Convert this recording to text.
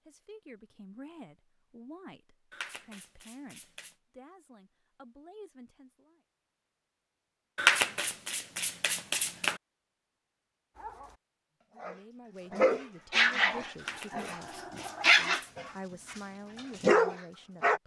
His figure became red, white, transparent, dazzling, a blaze of intense light. I made my way through the tangled bushes to the house. I was smiling with admiration of the